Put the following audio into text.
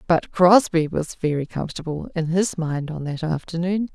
But Crosby was very comfortable in his mind on that afternoon.